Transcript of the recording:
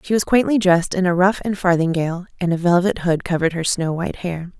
She was quaintly dressed in a ruff and farthingale, and a velvet hood covered her snow-white hair.